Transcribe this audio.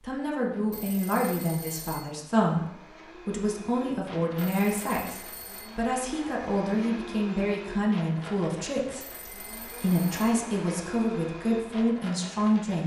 Thumb never grew any larger than his father's thumb, which was only of ordinary size. But as he got older, he became very cunning and full of tricks. In a trice, it was covered with good food and strong drink.